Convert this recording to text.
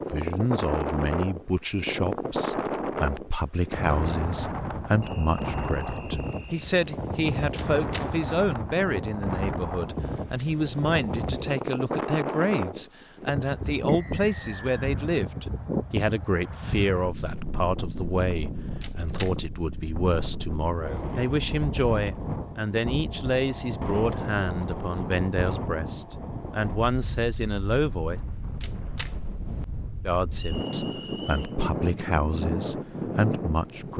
visions of many butchers' shops and public houses and much credit. He said he had folk of his own buried in the neighbourhood, and he was minded to take a look at their graves and at the old places where they'd lived. He had a great fear of that part of the way, and thought it would be worse tomorrow. They wish him joy, and then each lays his broad hand upon Vendale's breast, and one says in a low voice, guards him, and public houses and much